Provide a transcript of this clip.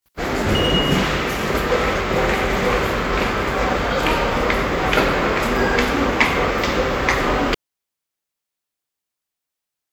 (no speech)